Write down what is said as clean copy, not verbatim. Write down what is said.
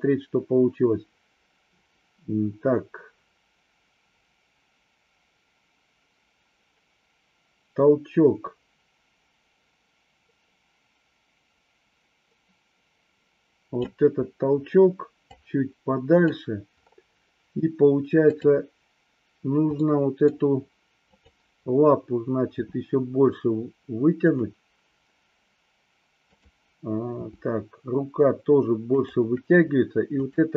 посмотреть, что получилось. Так. Толчок. Вот этот толчок чуть подальше. И получается, нужно вот эту лапу, значит, еще больше вытянуть. Так, рука тоже больше вытягивается. И вот это